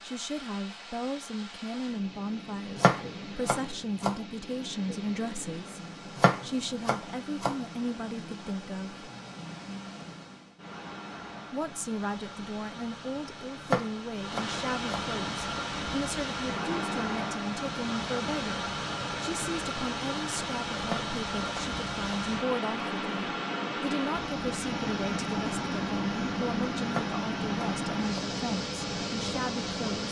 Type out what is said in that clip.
She should have bells and cannon and bonfires, processions and deputations and addresses. She should have everything that anybody could think of. Once he arrived at the door in an old, ill-fitting wig and shabby clothes, and the servant refused to admit him, taking him for a beggar. She seized upon every scrap of white paper that she could find and bore it off with her. They did not give her secret away to the rest of the family, who are mentioned with the Arthur West and the Fence, in shabby clothes,